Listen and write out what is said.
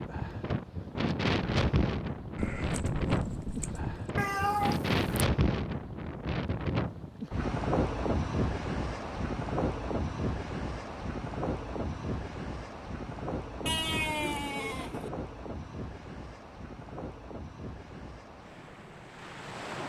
(no speech)